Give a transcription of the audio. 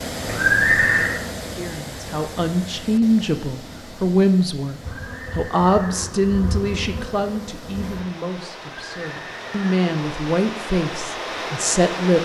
Experience how unchangeable her whims were, how obstinately she clung to even the most absurd. A man with white face and set lips